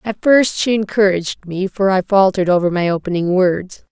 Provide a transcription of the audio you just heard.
At first she encouraged me, for I faltered over my opening words.